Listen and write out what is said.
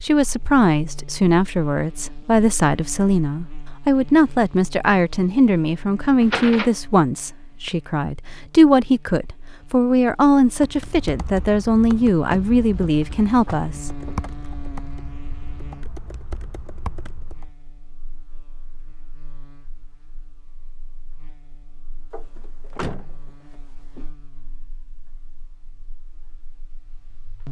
She was surprised, soon afterwards, by the sight of Selina. "I would not let Mr. Ireton hinder me from coming to you this once," she cried, "do what he could, for we are all in such a fidget that there's only you I really believe can help us."